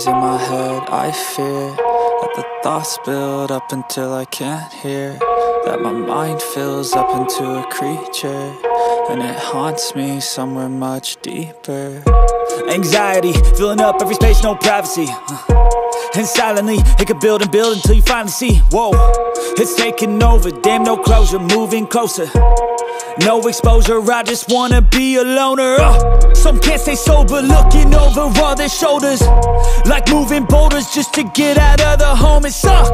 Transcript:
In my head I fear that the thoughts build up until I can't hear, that my mind fills up into a creature, and it haunts me somewhere much deeper. Anxiety, filling up every space, no privacy. And silently, it could build and build until you finally see, whoa, it's taking over, damn no closure, moving closer. No exposure, I just wanna be a loner. Some can't stay sober, looking over all their shoulders, like moving boulders just to get out of the home. It sucks.